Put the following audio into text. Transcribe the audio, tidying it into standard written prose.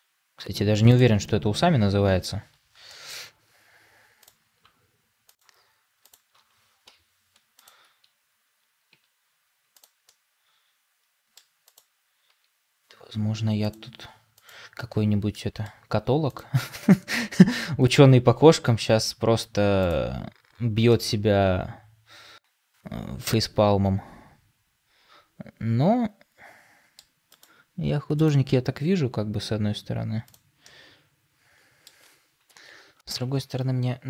Кстати, даже не уверен, что это усами называется. Возможно, я тут какой-нибудь католог, ученый по кошкам, сейчас просто бьет себя фейспалмом. Но я художник, я так вижу, как бы с одной стороны. С другой стороны, мне